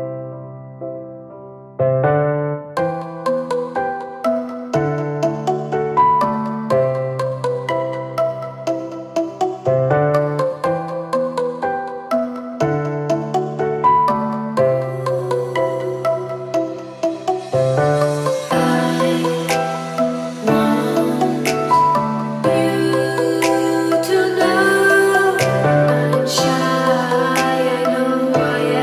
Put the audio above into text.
(no speech)